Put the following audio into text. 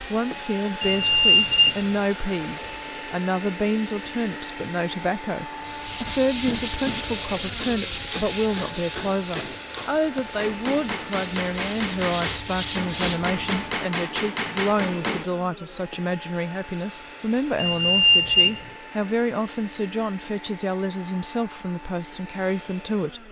1 field bears wheat and no peas, another beans or turnips but no tobacco. A third gives a plentiful crop of turnips but will not bear clover. "Oh, that they would!" cried Marianne, her eyes sparkling with animation, and her cheeks glowing with the delight of such imaginary happiness. "Remember, Eleanor," said she, "how very often Sir John fetches our letters himself from the post, and carries them to it.